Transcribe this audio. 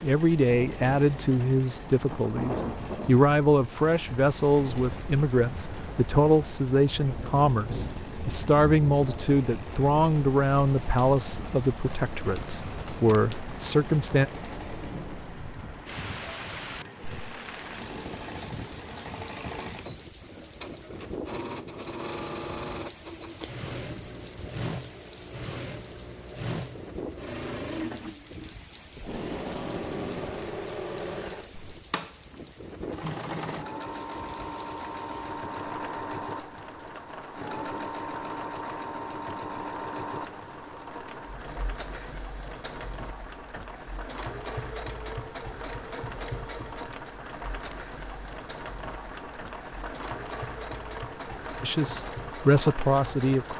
every day added to his difficulties. The arrival of fresh vessels with immigrants, the total cessation of commerce, the starving multitude that thronged around the palace of the protectorate were circumstances reciprocity of